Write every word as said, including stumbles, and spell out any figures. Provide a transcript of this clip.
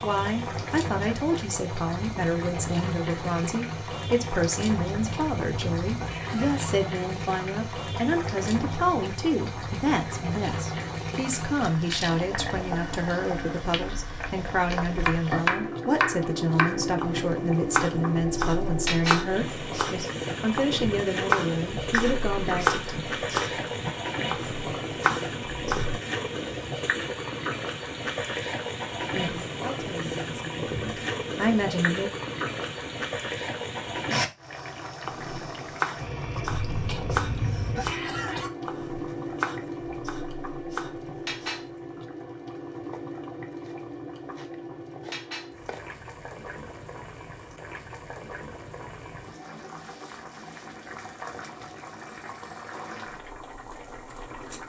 "Why, I thought I told you," said Polly, at her wits' end over Phronsie. "It's Percy and Nan's father, Joey." "Yes," said Nan, flying up, "and I'm cousin to Polly, too. That's best." "He's come," he shouted, springing up to her over the puddles, and crowding under the umbrella. "What?" said the gentleman, stopping short in the midst of an immense puddle and staring at her. "I'm finishing yet another room. He would have gone back to I'll tell you about this other thing. I imagine the mid